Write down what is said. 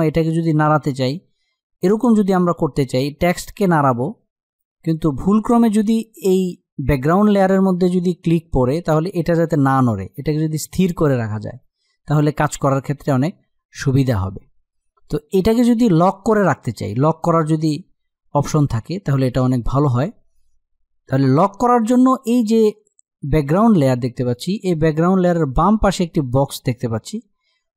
এটাকে যদি নাড়াতে চাই, এরকম যদি আমরা করতে চাই, টেক্সটকে নাড়াবো, কিন্তু ভুলক্রমে যদি এই ব্যাকগ্রাউন্ড লেয়ারের মধ্যে যদি ক্লিক পড়ে তাহলে এটা যাতে না নড়ে, এটাকে যদি স্থির করে রাখা যায় তাহলে কাজ করার ক্ষেত্রে অনেক সুবিধা হবে। তো এটাকে যদি লক করে রাখতে চাই, লক করার যদি অপশন থাকে তাহলে এটা অনেক ভালো হয়। তাহলে লক করার জন্য এই যে ব্যাকগ্রাউন্ড লেয়ার দেখতে পাচ্ছি, এই ব্যাকগ্রাউন্ড লেয়ারের বাম পাশে একটি বক্স দেখতে পাচ্ছি,